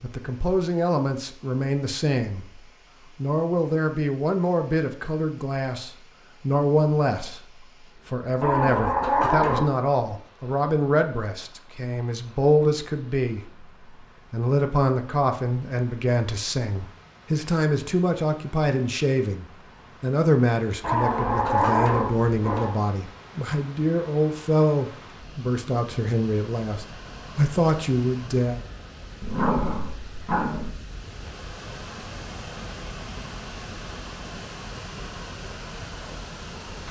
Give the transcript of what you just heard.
but the composing elements remain the same, nor will there be one more bit of colored glass, nor one less, forever and ever. But that was not all. A robin redbreast came as bold as could be, and lit upon the coffin and began to sing. His time is too much occupied in shaving, and other matters connected with the vain adorning of the body. My dear old fellow, burst out Sir Henry at last, I thought you were dead.